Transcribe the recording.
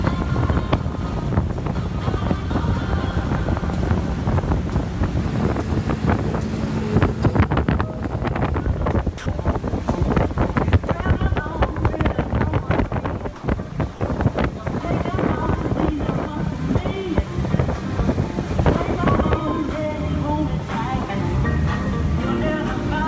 (no speech)